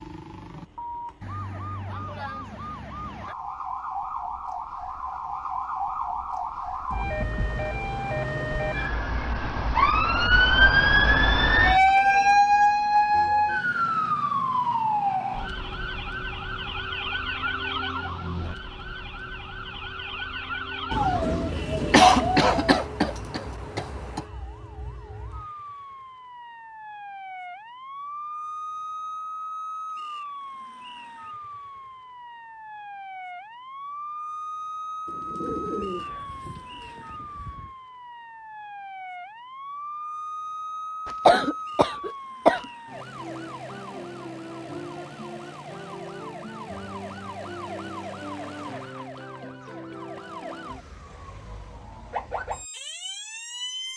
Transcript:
(no speech)